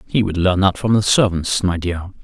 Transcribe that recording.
He would learn that from the servants, my dear.